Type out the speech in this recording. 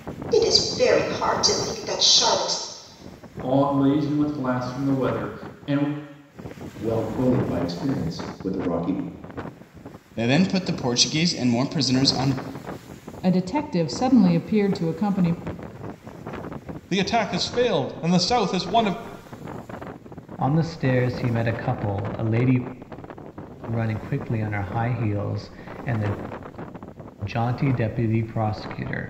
It is very hard to think that Charlotte... All glazed and with glass from the weather, and well quoted by experience with the Rocky. They then put the Portuguese and more prisoners on... A detective suddenly appeared to accompany... The attack has failed, and the South is one of... On the stairs he met a couple, a lady running quickly on her high heels, and the jaunty deputy prosecutor.